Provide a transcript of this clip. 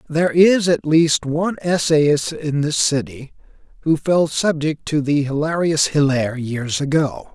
There is at least one essayist in this city who fell subject to the hilarious Hilaire years ago.